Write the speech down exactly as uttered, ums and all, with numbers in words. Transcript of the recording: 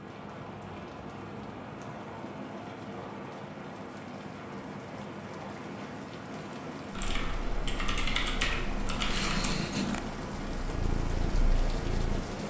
(no speech)